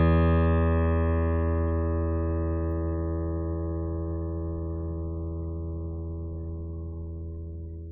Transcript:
(no speech)